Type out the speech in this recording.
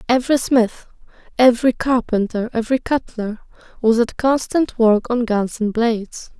Every smith, every carpenter, every cutler was at constant work on guns and blades.